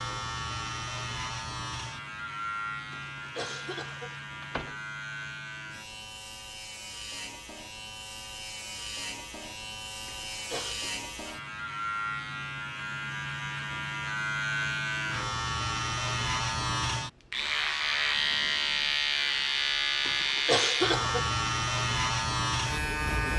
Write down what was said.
(no speech)